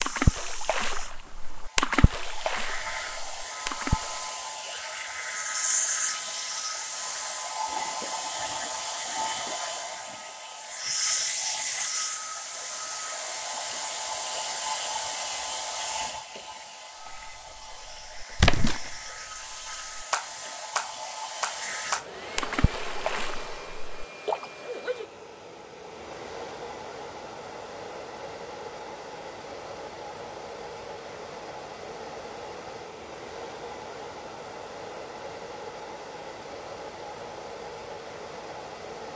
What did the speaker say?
(no speech)